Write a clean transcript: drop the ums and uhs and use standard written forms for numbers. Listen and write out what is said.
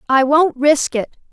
I won't risk it.